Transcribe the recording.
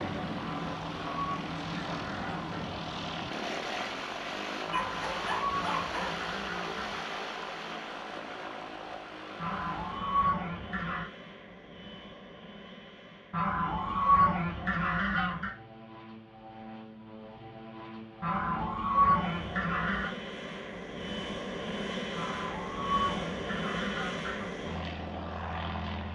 (no speech)